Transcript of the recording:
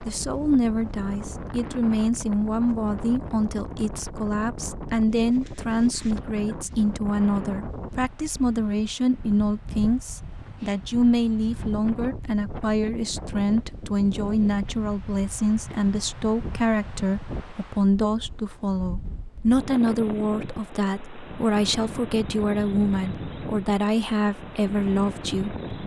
The soul never dies. It remains in one body until it's collapsed and then transmigrates into another. Practice moderation in all things, that you may live longer and acquire strength to enjoy natural blessings and bestow character upon those to follow. Not another word of that, or I shall forget you are a woman, or that I have ever loved you.